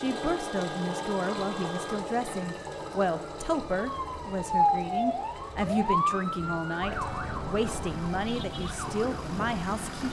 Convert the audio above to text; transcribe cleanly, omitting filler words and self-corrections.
She burst open his door while he was still dressing. "Well, Topher," was her greeting. "Have you been drinking all night? Wasting money that you steal from my housekeeping?"